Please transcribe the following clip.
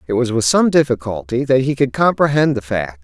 It was with some difficulty that he could comprehend the fact